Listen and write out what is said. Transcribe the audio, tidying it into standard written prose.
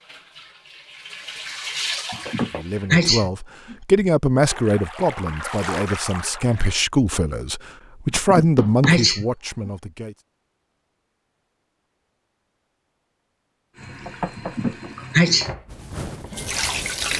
11 and 12, getting up a masquerade of goblins by the aid of some scampish schoolfellows, which frightened the monkish watchmen of the gate.